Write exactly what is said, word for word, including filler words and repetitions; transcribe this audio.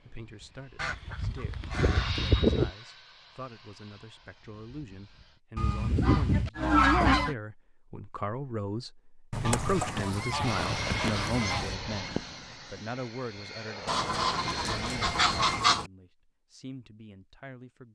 The painter started, stared, his eyes, thought it was another spectral illusion, and was on the point of there when Carl rose and approached him with a smile. In a moment what it meant, but not a word was uttered about it. Suddenly seemed to be entirely forgotten.